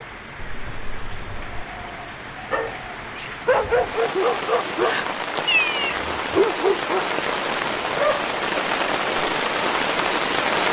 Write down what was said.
(no speech)